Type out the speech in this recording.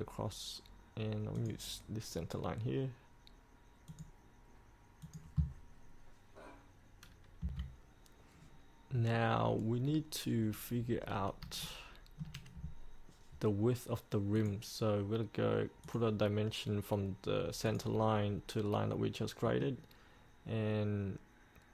across, and I'll use this center line here. Now we need to figure out the width of the rim, so we're gonna go put a dimension from the center line to the line that we just created, and